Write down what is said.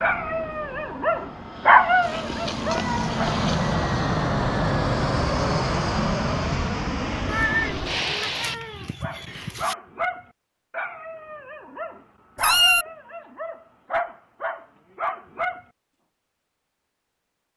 (no speech)